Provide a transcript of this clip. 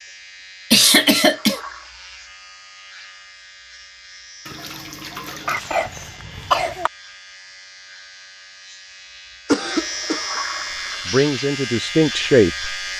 Brings into distinct shape